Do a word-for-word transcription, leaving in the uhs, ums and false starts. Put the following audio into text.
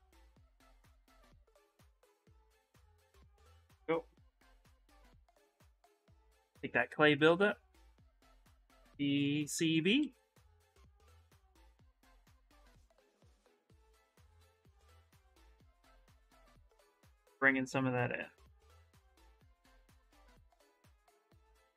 Go. Take that clay buildup. B C B. Bringing some of that in.